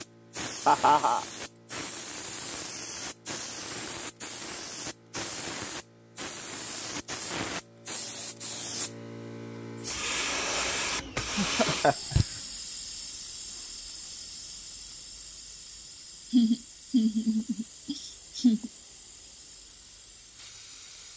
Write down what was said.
Hahaha.